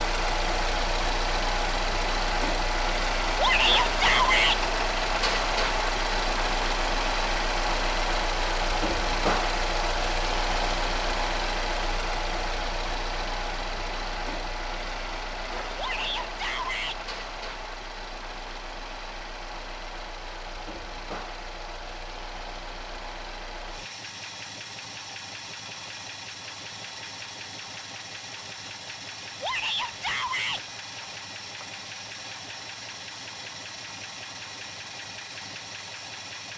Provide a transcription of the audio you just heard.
(no speech)